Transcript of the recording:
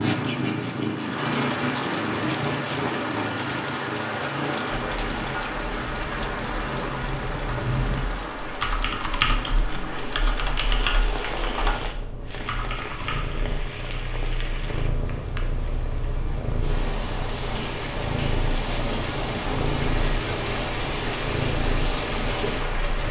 (no speech)